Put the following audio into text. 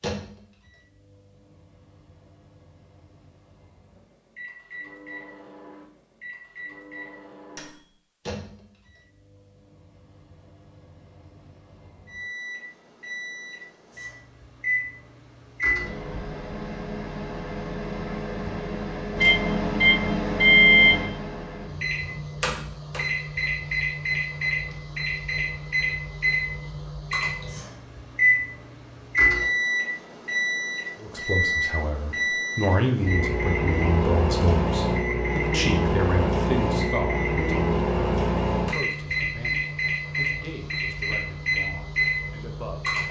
Explosives, however, nor any means of breaking down Braun's doors. At the cheek they ran a thin scar on the top of the bird. First his companion. His gaze was directed beyond, and above the